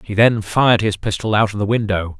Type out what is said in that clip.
He then fired his pistol out of the window,